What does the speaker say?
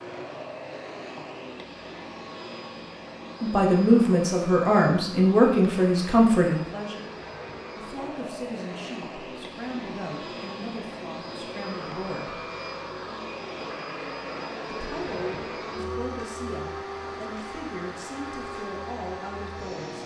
by the movements of her arms in working for his comfort and pleasure. A flock of citizen sheep scrambled out and another flock scrambled aboard. The title was Boadicea, and the figure seemed to fill all out of doors.